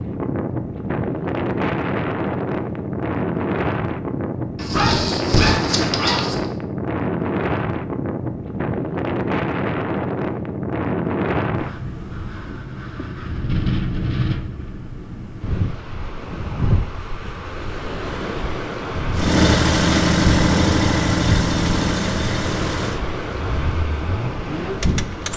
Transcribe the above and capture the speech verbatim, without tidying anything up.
(no speech)